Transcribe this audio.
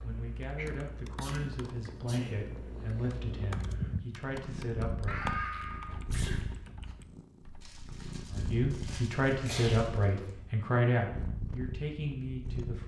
When we gathered up the corners of his blanket and lifted him, he tried to sit upright. He tried to sit upright and cried out, "You're taking me to the